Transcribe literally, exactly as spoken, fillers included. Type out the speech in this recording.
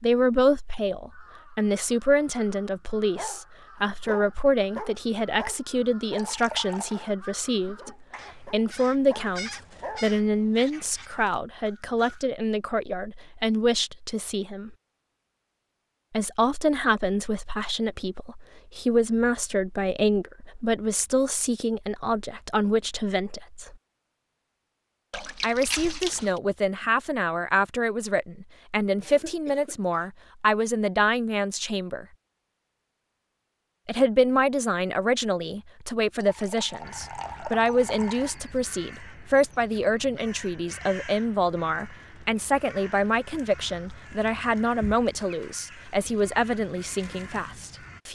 They were both pale, and the superintendent of police, after reporting that he had executed the instructions he had received, informed the Count that an immense crowd had collected in the courtyard and wished to see him. As often happens with passionate people, he was mastered by anger, but was still seeking an object on which to vent it. I received this note within half an hour after it was written, and in fifteen minutes more, I was in the dying man's chamber. It had been my design originally to wait for the physicians, but I was induced to proceed, first by the urgent entreaties of M. Valdemar, and secondly by my conviction that I had not a moment to lose, as he was evidently sinking fast.